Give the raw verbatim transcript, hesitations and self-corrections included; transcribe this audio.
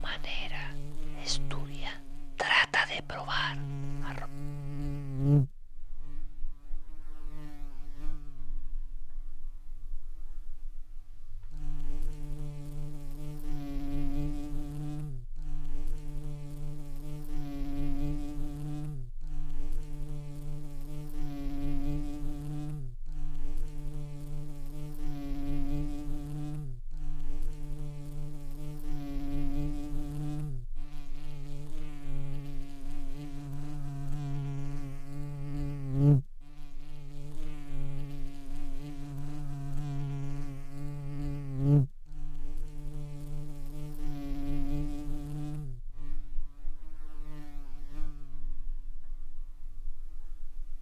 manera. Estudia, trata de probar.